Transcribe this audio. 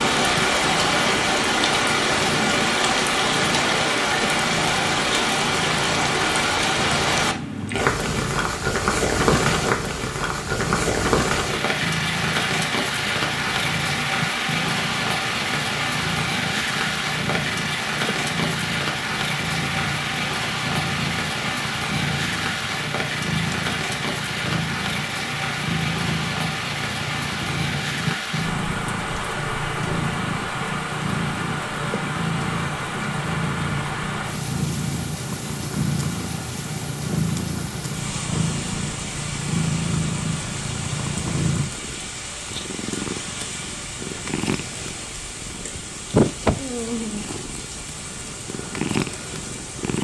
(no speech)